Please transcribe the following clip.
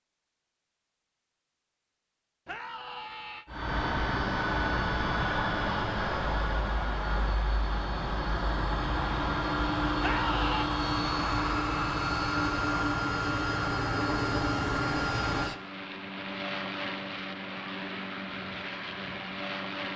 (no speech)